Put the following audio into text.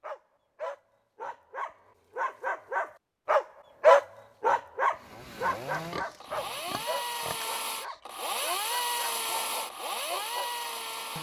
(no speech)